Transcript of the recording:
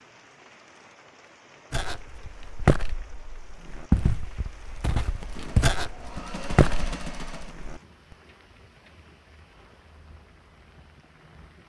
(no speech)